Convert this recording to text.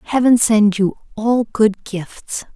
Heaven send you all good gifts.